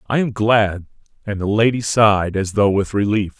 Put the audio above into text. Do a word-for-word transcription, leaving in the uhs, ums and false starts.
I am glad." And the lady sighed as though with relief.